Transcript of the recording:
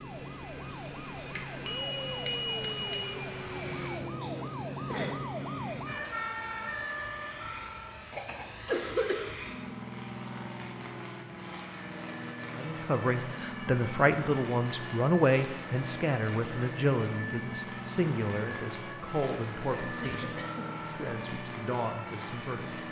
Covering, then the frightened little ones run away and scatter with an agility that is singular at this cold and torpid season. Friends reach the dawn of this convertible.